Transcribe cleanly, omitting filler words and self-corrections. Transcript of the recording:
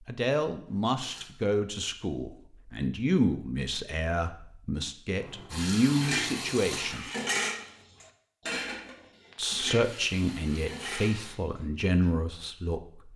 Adele must go to school, and you, Miss Eyre, must get a new situation. Searching and yet faithful and generous look